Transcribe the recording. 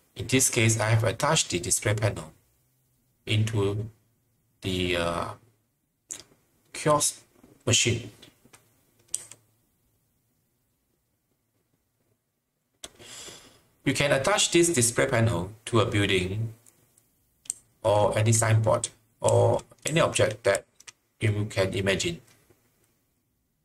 In this case, I have attached the display panel into the kiosk machine. You can attach this display panel to a building or any signboard or any object that you can imagine.